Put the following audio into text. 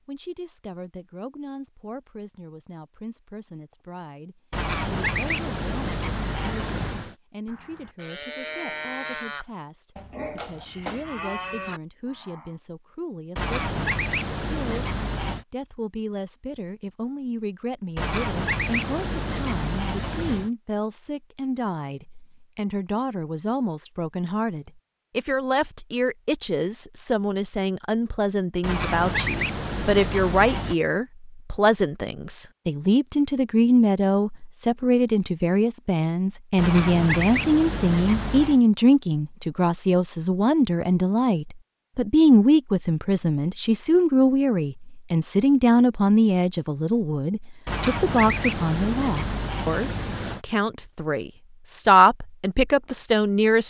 When she discovered that Grognon's poor prisoner was now Prince Percinet's bride, she was overwhelmed with compassion, and entreated her to forget all that had passed, because she really was ignorant who she had been so cruelly afflicted. Still, death will be less bitter if only you regret me a little. In course of time the queen fell sick and died, and her daughter was almost broken hearted. If your left ear itches, someone is saying unpleasant things about you. But if your right ear, pleasant things. They leaped into the green meadow, separated into various bands, and began dancing and singing, eating and drinking, to Graciosa's wonder and delight. But being weak with imprisonment, she soon grew weary, and sitting down upon the edge of a little wood, took the box upon her lap. Count 3. Stop and pick up the stone nearest